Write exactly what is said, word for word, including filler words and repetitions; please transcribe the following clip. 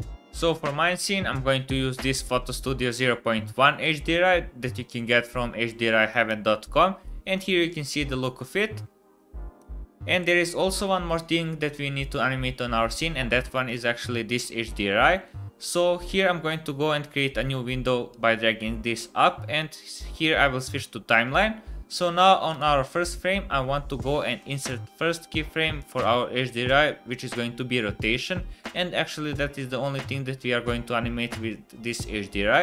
So for my scene, I'm going to use this Photo Studio zero point one H D R I that you can get from H D R I heaven dot com, and here you can see the look of it. And there is also one more thing that we need to animate on our scene, and that one is actually this H D R I. So here I'm going to go and create a new window by dragging this up, and here I will switch to timeline. So now on our first frame, I want to go and insert first keyframe for our H D R I, which is going to be rotation, and actually that is the only thing that we are going to animate with this H D R I.